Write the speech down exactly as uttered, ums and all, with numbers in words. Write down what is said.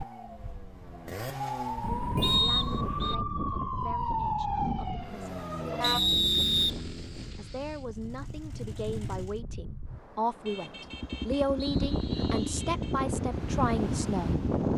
As there was nothing to be gained by waiting, off we went, Leo leading and step by step trying the snow.